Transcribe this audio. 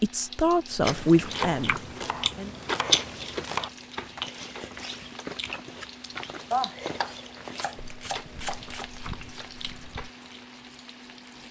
It starts off with M.